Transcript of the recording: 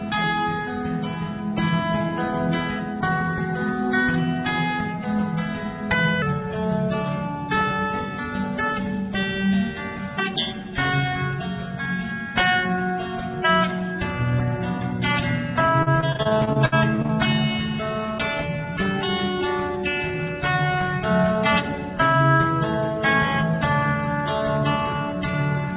(no speech)